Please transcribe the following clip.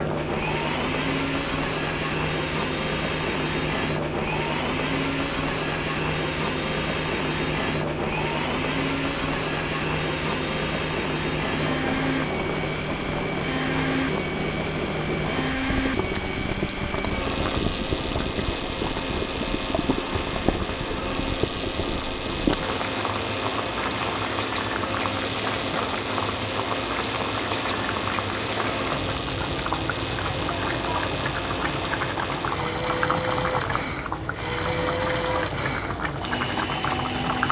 (no speech)